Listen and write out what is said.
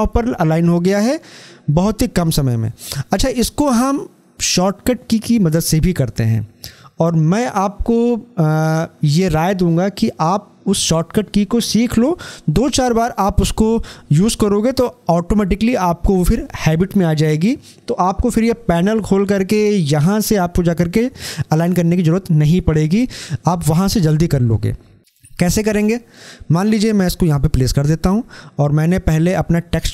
Proper align हो गया है बहुत ही कम समय में। अच्छा, इसको हम शॉर्टकट की मदद से भी करते हैं और मैं आपको ये राय दूंगा कि आप उस शॉर्टकट की को सीख लो, 2-4 बार आप उसको यूज़ करोगे तो ऑटोमेटिकली आपको वो फिर हैबिट में आ जाएगी। तो आपको फिर ये पैनल खोल करके यहाँ से आपको जा करके अलाइन करने की ज़रूरत नहीं पड़ेगी, आप वहाँ से जल्दी कर लोगे। कैसे करेंगे? मान लीजिए मैं इसको यहाँ पे प्लेस कर देता हूँ और मैंने पहले अपना टेक्स्ट